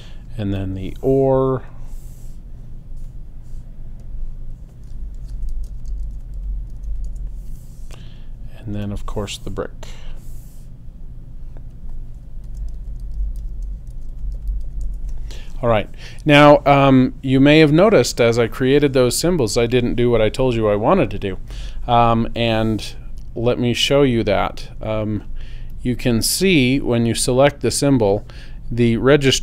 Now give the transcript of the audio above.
And then the OR and then of course the brick. All right, now you may have noticed as I created those symbols I didn't do what I told you I wanted to do, and let me show you that. You can see when you select the symbol, the registry